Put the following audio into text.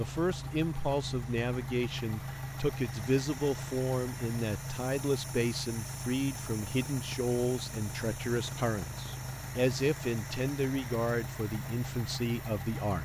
The first impulse of navigation took its visible form in that tideless basin freed from hidden shoals and treacherous currents, as if in tender regard for the infancy of the art.